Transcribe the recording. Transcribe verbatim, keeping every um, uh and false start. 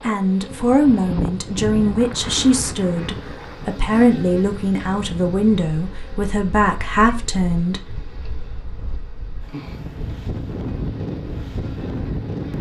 and for a moment during which she stood, apparently looking out of the window with her back half turned,